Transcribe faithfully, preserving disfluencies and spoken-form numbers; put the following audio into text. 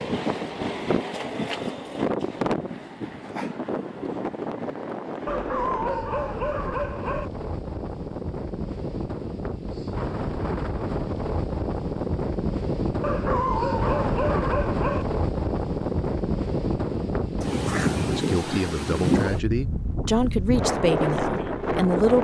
Guilty of a double tragedy. John could reach the baby now, and the little